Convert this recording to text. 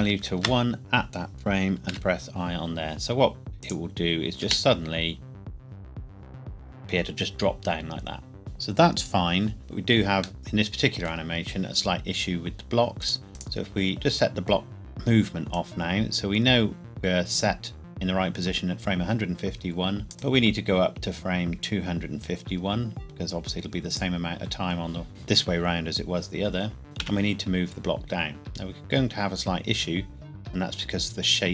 value to 1 at that frame and press I on there. So what it will do is just suddenly appear to just drop down like that. So that's fine, but we do have in this particular animation a slight issue with the blocks. So if we just set the block movement off now, so we know we're set in the right position at frame 151, but we need to go up to frame 251 because obviously it'll be the same amount of time on this way round as it was the other, and we need to move the block down. Now we're going to have a slight issue, and that's because of the shape